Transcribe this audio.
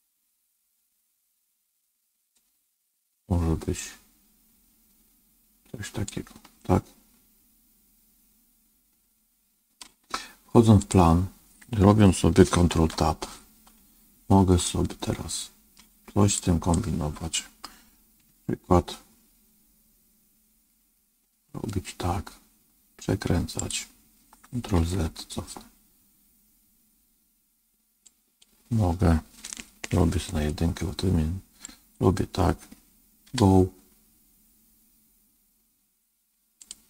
Może być coś takiego, tak? Wchodząc w plan, robiąc sobie Ctrl-Tab, mogę sobie teraz coś z tym kombinować. Na przykład robić tak, przekręcać, Ctrl-Z, cofnę. Mogę, robię sobie na jedynkę, bo wtedy robię tak, go.